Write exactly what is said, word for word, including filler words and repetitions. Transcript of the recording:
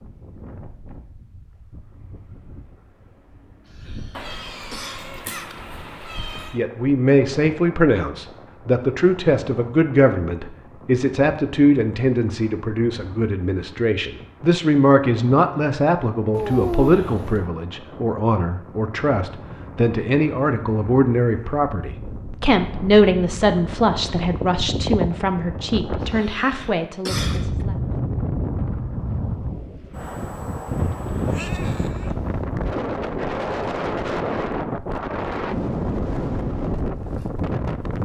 Yet we may safely pronounce that the true test of a good government is its aptitude and tendency to produce a good administration. This remark is not less applicable to a political privilege or honor or trust than to any article of ordinary property. Kemp, noting the sudden flush that had rushed to and from her cheek, turned halfway to look at Missus Leavitt.